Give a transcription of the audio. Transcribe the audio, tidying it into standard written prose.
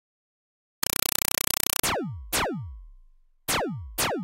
(no speech)